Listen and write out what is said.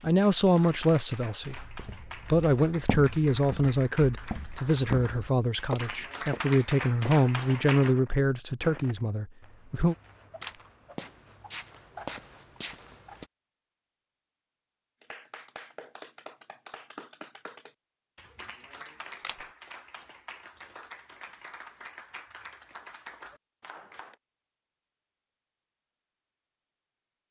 I now saw much less of Elsie, but I went with Turkey as often as I could to visit her at her father's cottage. After we had taken her home, we generally repaired to Turkey's mother, with whom